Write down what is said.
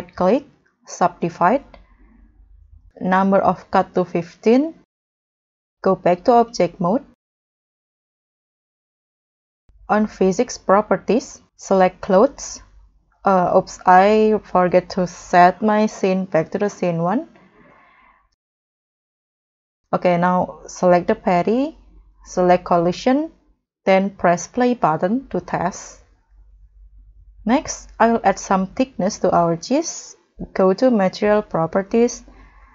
click subdivide, number of cut to 15, go back to object mode. On physics properties, select clothes. Oops, I forget to set my scene back to the scene 1. Okay, now select the patty, select collision, then press play button to test. Next, I will add some thickness to our cheese. Go to material properties,